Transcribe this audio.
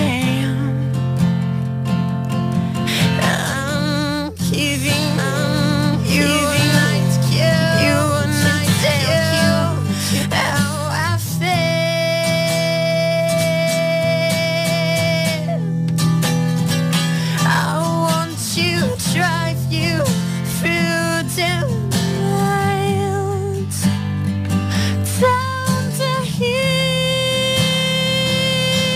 (no speech)